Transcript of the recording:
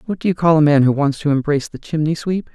What do you call a man who wants to embrace the chimney sweep?